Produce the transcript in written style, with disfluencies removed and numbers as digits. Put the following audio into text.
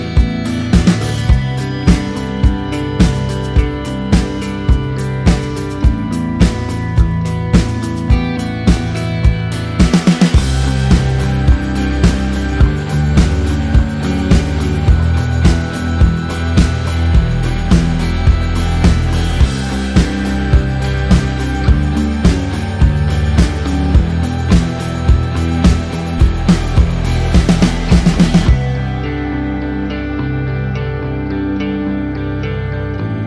(no speech)